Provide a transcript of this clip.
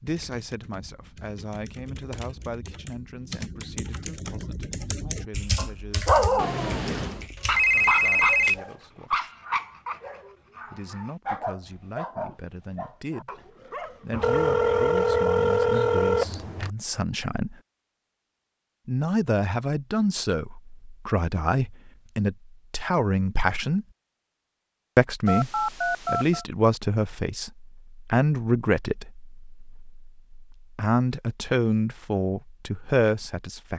This I said to myself as I came into the house by the kitchen entrance and proceeded through the closet to my trailing treasures outside the yellow squash. It is not because you like me better than you did that you are all smiles and bliss and sunshine. Neither have I done so, cried I, in a towering passion. Vexed me, at least it was to her face, and regretted, and atoned for to her satisfaction.